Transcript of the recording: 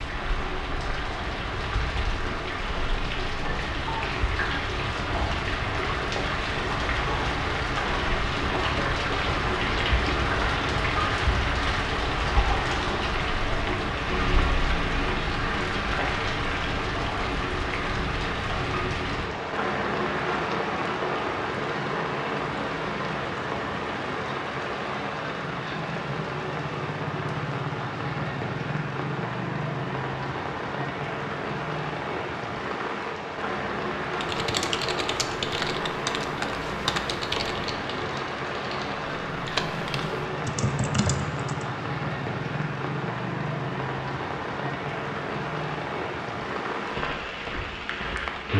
(no speech)